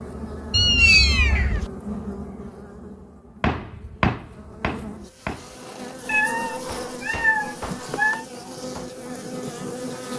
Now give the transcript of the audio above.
(no speech)